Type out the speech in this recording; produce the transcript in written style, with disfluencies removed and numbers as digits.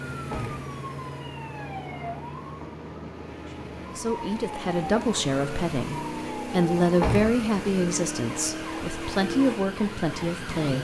So Edith had a double share of petting, and led a very happy existence, with plenty of work and plenty of play.